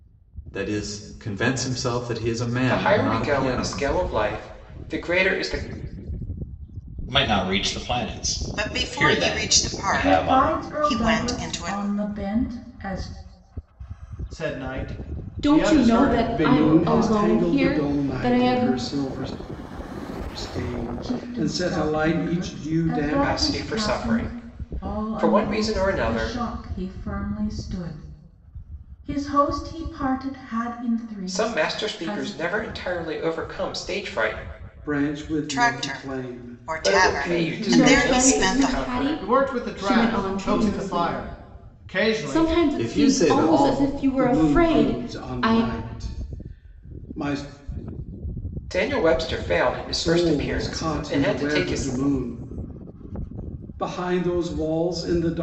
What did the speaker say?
That is, convince himself that he is a man. The higher we go in the scale of life, the greater is the... Might not reach the planets. But before he reached the park, he went into it. On the bent as said Knight. Don't you know that I'm alone here? That I am and set alight each due capacity for suffering. For one reason or another, he firmly stood. His host he parted had in three. Some master speakers never entirely overcome stage fright. Branch with tractor or tavern. There he spent the whole. Worked with the draft, choked in the fire. Occasionally, sometimes it seems almost as if you were afraid. Daniel Webster failed in his first appearance and had to take his behind those walls in the dark.